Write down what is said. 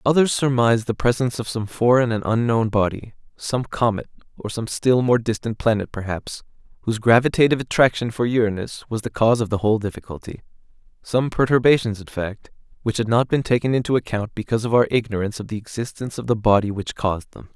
Others surmise the presence of some foreign and unknown body, some comet, or some still more distant planet perhaps, whose gravitative attraction for Uranus was the cause of the whole difficulty. Some perturbations, in fact, which had not been taken into account because of our ignorance of the existence of the body which caused them.